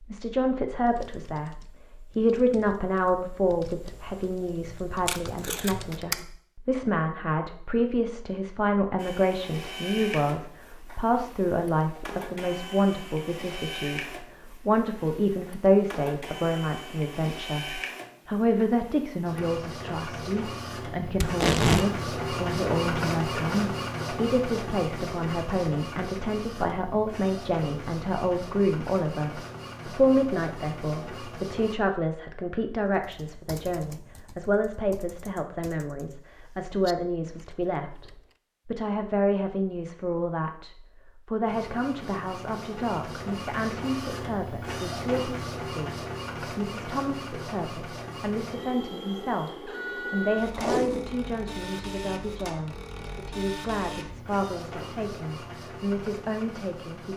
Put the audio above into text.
Mr. John Fitzherbert was there. He had ridden up an hour before with heavy news from Padley and its messenger. This man had, previous to his final emigration to the New World, passed through a life of the most wonderful vicissitudes, wonderful even for those days of romance and adventure. However, that Dixon of yours is trusty, and can hold it when it all into my hands. Edith was placed upon her pony and attended by her old maid Jenny and her old groom Oliver. Before midnight, therefore, the two travellers had complete directions for their journey, as well as papers to help their memories as to where the news was to be left. But I have very heavy news for all that, for there had come to the house after dark Mr. Anthony Fitzherbert with two of his sisters, Mrs. Thomas Fitzherbert and Mr. Fenton himself, and they had carried the two gentlemen into the Derby jail, which he was glad that his father was not taken, and with his own taking he